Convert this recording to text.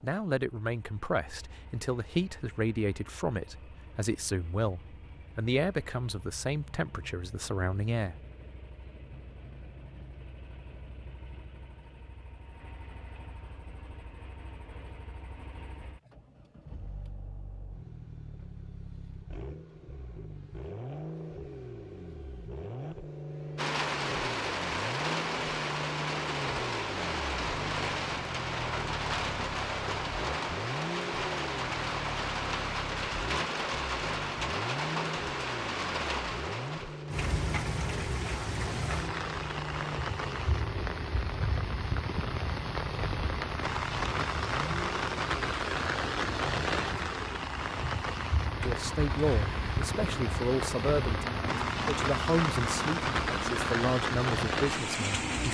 Now let it remain compressed until the heat has radiated from it, as it soon will, and the air becomes of the same temperature as the surrounding air. State law, especially for all suburban towns, which are the homes and sleeping places for large numbers of businessmen